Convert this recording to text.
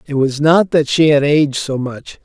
It was not that she had aged so much.